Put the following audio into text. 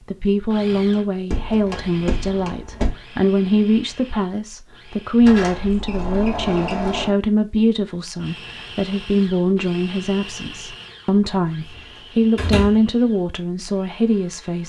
The people along the way hailed him with delight, and when he reached the palace, the queen led him to the royal chamber and showed him a beautiful son that had been born during his absence. Some time, he looked down into the water and saw a hideous face